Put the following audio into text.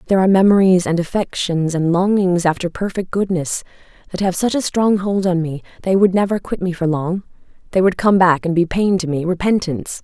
There are memories and affections and longings after perfect goodness that have such a strong hold on me they would never quit me for long. They would come back and be pain to me, repentance.